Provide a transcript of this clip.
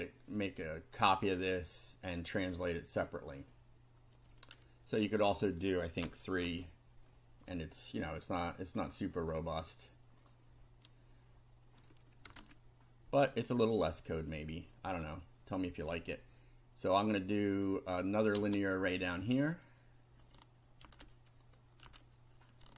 make a copy of this and translate it separately. So you could also do, I think, 3, and it's, you know, it's not super robust, but it's a little less code maybe. I don't know. Tell me if you like it. So I'm going to do another linear array down here.